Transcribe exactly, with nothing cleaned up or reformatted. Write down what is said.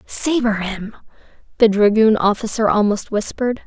"Saber him," the dragoon officer almost whispered.